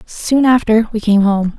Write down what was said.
Soon after we came home.